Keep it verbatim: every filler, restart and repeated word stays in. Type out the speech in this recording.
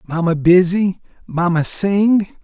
Mama busy, mama sing.